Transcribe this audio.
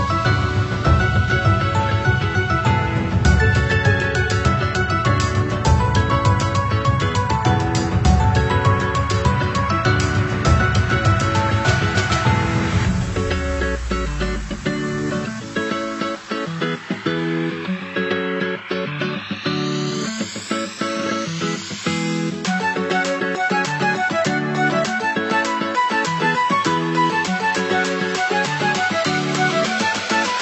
(no speech)